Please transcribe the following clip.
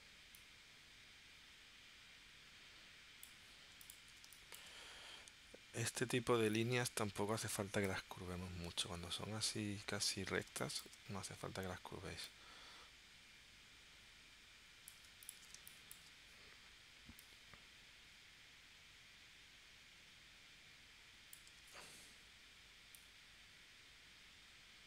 Este tipo de líneas tampoco hace falta que las curvemos mucho. Cuando son así casi rectas, no hace falta que las curvéis.